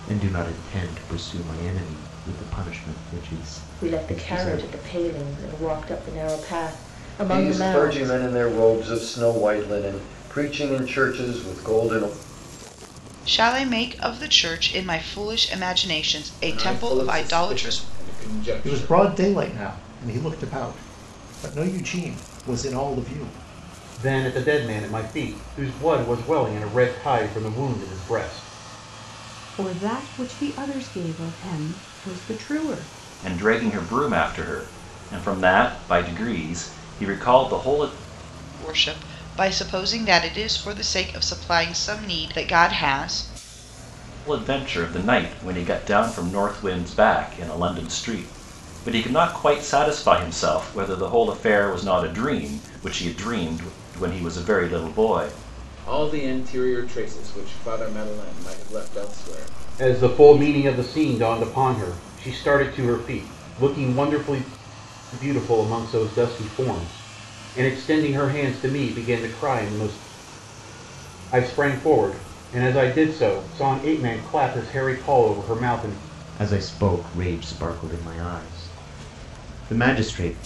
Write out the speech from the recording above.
and do not intend to pursue my enemy with the punishment which is... We left the carriage at the palings and walked up the narrow path among the mounds. These clergymen in their robes of snow-white linen, preaching in churches with golden... Shall I make of the church in my foolish imaginations a temple of idolatrous... It was broad daylight now, and he looked about, but no Eugene was in all the view. Then at the dead man at my feet, whose blood was welling in a red tide from the wound in his breast. For that which the others gave of him was the truer. And dragging her broom after her, and from that, by degrees, he recalled the whole worship, by supposing that it is for the sake of supplying some need that God has. The adventure of the night when he got down from North Wind's back in a London street, but he could not quite satisfy himself whether the whole affair was not a dream which he had dreamed when he was a very little boy. All the interior traces which Father Madeleine might have left elsewhere. As the full meaning of the scene dawned upon her, she started to her feet, looking wonderfully beautiful amongst those dusky forms, and extending her hands to me began to cry in the most... I sprang forward, and as I did so, saw an ape-man clap his hairy paw over her mouth and... As I spoke, rage sparkled in my eyes. The magistrate